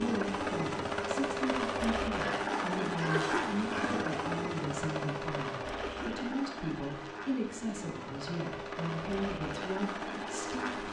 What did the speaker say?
Inaccessible as yet, and its rough, steep